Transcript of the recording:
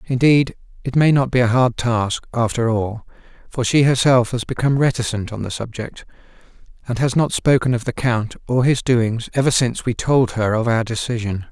Indeed, it may not be a hard task, after all, for she herself has become reticent on the subject, and has not spoken of the Count or his doings ever since we told her of our decision.